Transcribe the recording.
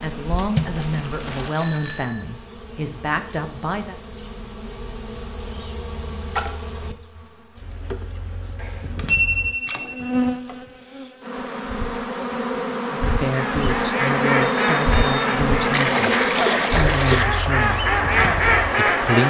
as long as a member of a well-known family is backed up by that. Bare beach near World Star Point Village Houses, paralleling the shore. It cleans